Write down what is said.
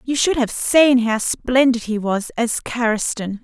You should have seen how splendid he was as Carriston.